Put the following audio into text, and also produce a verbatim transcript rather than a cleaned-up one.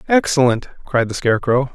"Excellent!" cried the Scarecrow.